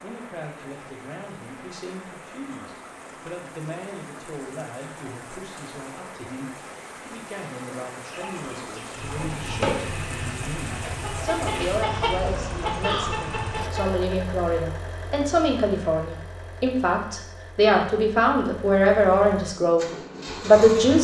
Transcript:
When the crowd collected round him, he seemed confused, but at the command of the tall lad who had pushed his way up to him, he began in a rather tremulous voice to read the shirt. Sono Wales in Mexico. Some live in Florida, and some in California. In fact, they are to be found wherever oranges grow. But the juice